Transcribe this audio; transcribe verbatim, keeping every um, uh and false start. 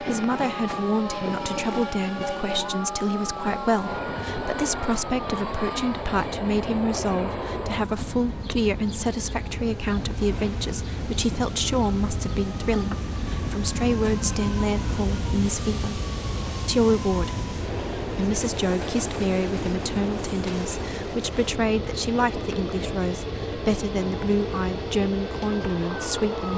His mother had warned him not to trouble Dan with questions till he was quite well, but this prospect of approaching departure made him resolve to have a full, clear, and satisfactory account of the adventures which he felt sure must have been thrilling. From stray words Dan let fall in his fever: "It's your reward." And Missus Joe kissed Mary with a maternal tenderness which betrayed that she liked the English rose better than the blue-eyed German corn bloom, sweet and